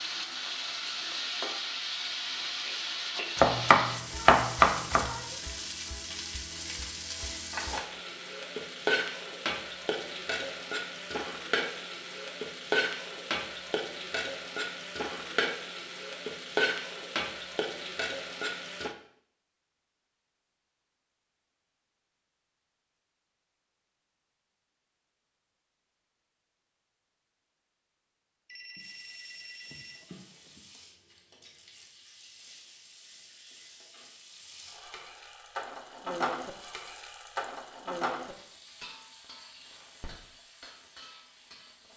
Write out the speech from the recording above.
(no speech)